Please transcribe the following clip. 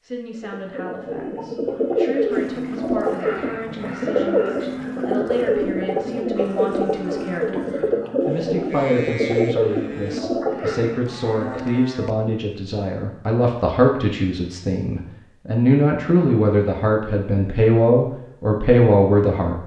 Sydney sounded Halifax. Shrewsbury took his part with the courage and decision which, in a later period, seemed to be wanting to his character. The mystic fire consumes our weakness. The sacred sword cleaves the bondage of desire. I left the harp to choose its theme, and knew not truly whether the harp had been Peiwoh, or Peiwoh were the harp.